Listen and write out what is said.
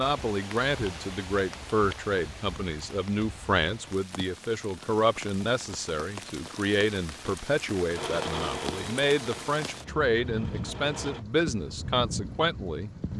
monopoly granted to the great fur trade companies of New France with the official corruption necessary to create and perpetuate that monopoly made the French trade an expensive business. Consequently,